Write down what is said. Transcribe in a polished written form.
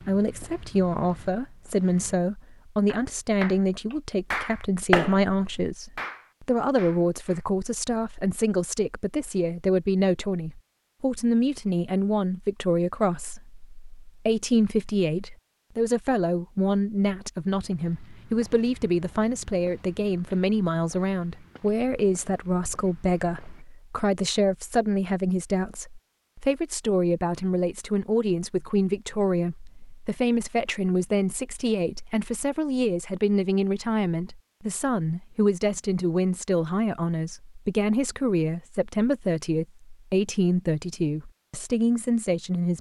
"I will accept your offer," said Monceux, "on the understanding that you will take the captaincy of my archers." There were other rewards for the quarterstaff and single stick, but this year there would be no tourney. Fought in the mutiny and won Victoria Cross. 1858. There was a fellow, one Nat of Nottingham, who was believed to be the finest player at the game for many miles around. "Where is that rascal beggar?" cried the sheriff, suddenly having his doubts. Favourite story about him relates to an audience with Queen Victoria. The famous veteran was then 68 and for several years had been living in retirement. The son, who was destined to win still higher honours, began his career September 30th, 1832. A stinging sensation in his